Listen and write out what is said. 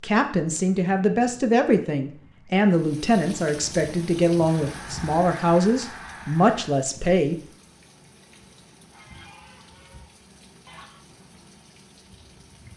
Captains seem to have the best of everything, and the lieutenants are expected to get along with smaller houses, much less pay.